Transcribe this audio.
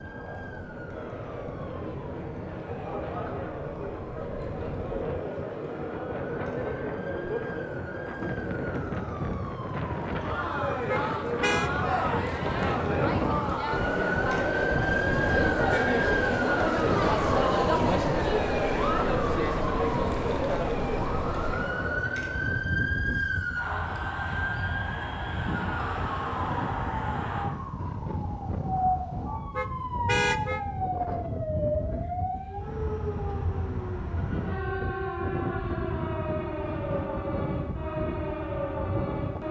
(no speech)